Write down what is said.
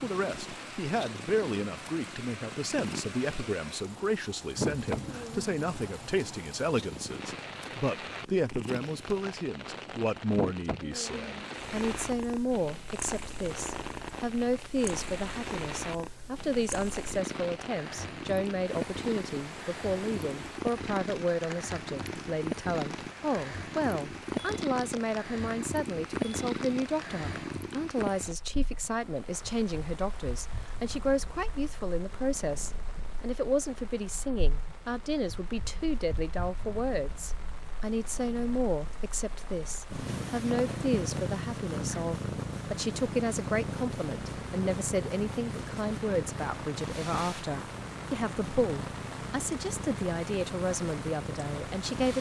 For the rest, he had barely enough Greek to make out the sense of the epigram so graciously sent him, to say nothing of tasting its elegances. But the epigram was Politians. What more need be said? I need say no more, except this. Have no fears for the happiness of... After these unsuccessful attempts, Joan made opportunity, before leaving, for a private word on the subject with Lady Talon. Oh, well, Aunt Eliza made up her mind suddenly to consult her new doctor. Aunt Eliza's chief excitement is changing her doctors, and she grows quite youthful in the process. And if it wasn't for Biddy's singing, our dinners would be too deadly dull for words. I need say no more, except this. Have no fears for the happiness of... But she took it as a great compliment, and never said anything but kind words about Bridget ever after. You have the bull. I suggested the idea to Rosamond the other day, and she gave a